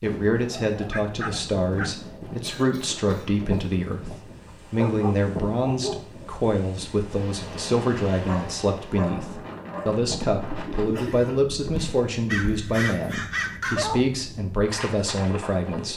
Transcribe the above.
It reared its head to talk to the stars. Its roots struck deep into the earth, mingling their bronzed coils with those of the silver dragon that slept beneath. Shall this cup, polluted by the lips of misfortune, be used by man? He speaks and breaks the vessel into fragments.